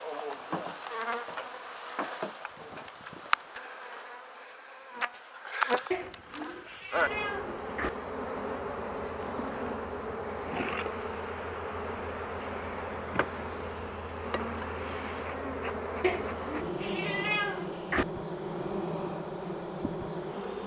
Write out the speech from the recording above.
(no speech)